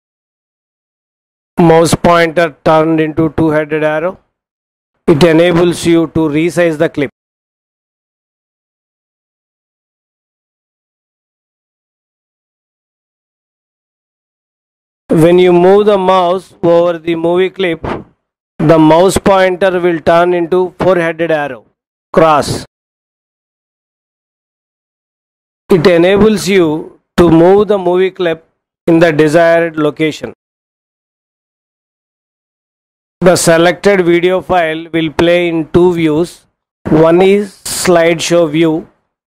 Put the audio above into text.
mouse pointer turned into two-headed arrow. It enables you to resize the clip. When you move the mouse over the movie clip, the mouse pointer will turn into four-headed arrow, cross. It enables you to move the movie clip in the desired location. The selected video file will play in two views. One is slideshow view